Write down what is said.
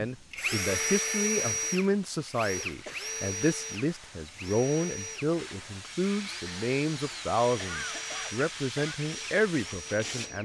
in the history of human society, and this list has grown until it includes the names of thousands, representing every profession and